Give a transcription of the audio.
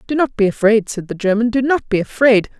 "Do not be afraid," said the German. "Do not be afraid.